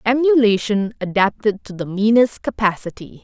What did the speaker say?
Emulation adapted to the meanest capacity.